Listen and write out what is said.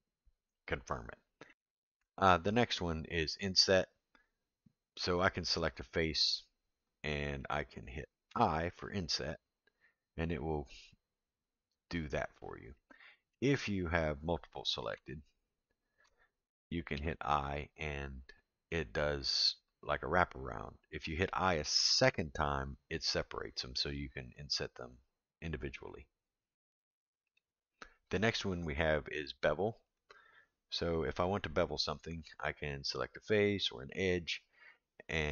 confirm it. The next one is inset. So I can select a face and I can hit I for inset and it will do that for you. If you have multiple selected, you can hit I and it does like a wraparound. If you hit I a second time, it separates them so you can inset them individually. The next one we have is bevel. So if I want to bevel something, I can select a face or an edge, and